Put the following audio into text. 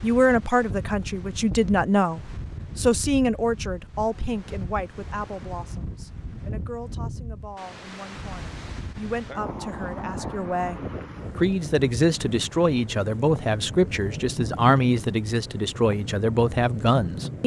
You were in a part of the country which you did not know. So seeing an orchard all pink and white with apple blossoms, and a girl tossing a ball in one corner, you went up to her to ask your way. Creeds that exist to destroy each other both have scriptures, just as armies that exist to destroy each other both have guns.